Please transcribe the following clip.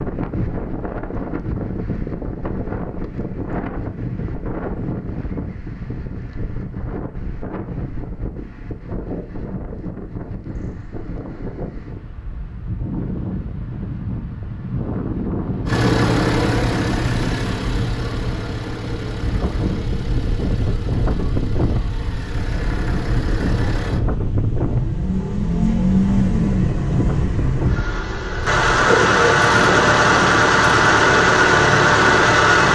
(no speech)